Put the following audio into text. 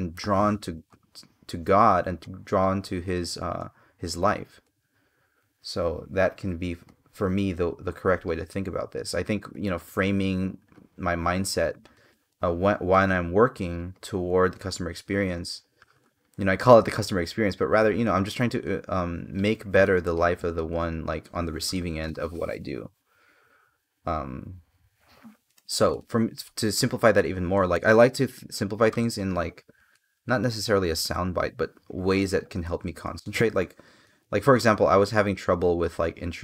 drawn to God and drawn to his life. So that can be, for me, the correct way to think about this. I think, framing my mindset when I'm working toward the customer experience, I call it the customer experience, but rather, I'm just trying to make better the life of the one on the receiving end of what I do. So to simplify that even more, I like to simplify things in not necessarily a soundbite, but ways that can help me concentrate. Like for example, I was having trouble with